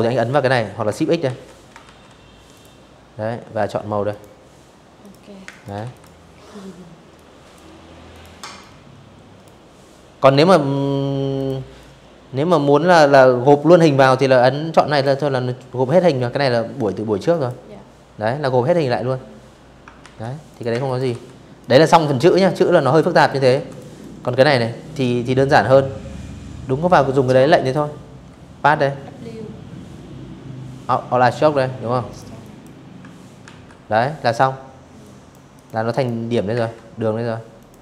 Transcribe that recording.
Thì anh ấn vào cái này hoặc là Shift X đây. Đấy, và chọn màu đây. Đấy. Còn nếu mà muốn là gộp luôn hình vào thì là ấn chọn này là thôi là gộp hết hình rồi. Cái này là từ buổi trước rồi. Đấy, là gộp hết hình lại luôn. Đấy, thì cái đấy không có gì. Đấy là xong phần chữ nhá, chữ là nó hơi phức tạp như thế. Còn cái này thì đơn giản hơn. Đúng, có vào dùng cái đấy lệnh đấy thôi. Pass đây. Online shop đây, đúng không? Đấy, là xong. Là nó thành điểm đấy rồi, đường đấy rồi.